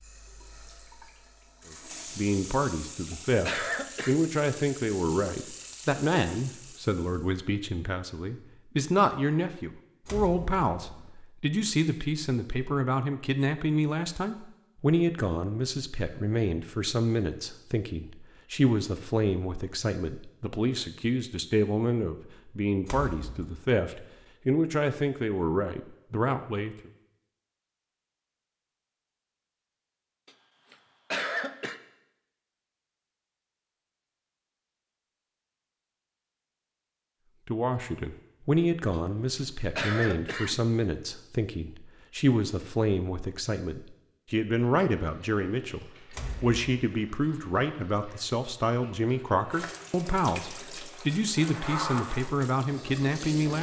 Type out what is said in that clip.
being parties to the theft, in which I think they were right. That man, said Lord Wisbeach impassively, is not your nephew. We're old pals. Did you see the piece in the paper about him kidnapping me last time? When he had gone, Mrs. Pett remained for some minutes, thinking. She was aflame with excitement. The police accused the stablemen of being parties to the theft, in which I think they were right. The route lay through. to Washington. When he had gone, Mrs. Pett remained for some minutes, thinking. She was aflame with excitement. She had been right about Jerry Mitchell. Was she to be proved right about the self-styled Jimmy Crocker? Old pals, did you see the piece in the paper about him kidnapping me last